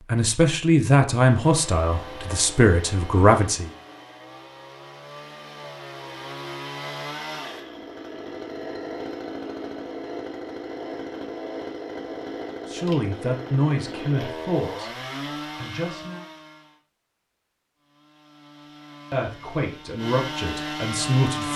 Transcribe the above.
and especially that I am hostile to the spirit of gravity. Surely that noise killeth thought, and just now earth quaked and ruptured and snorted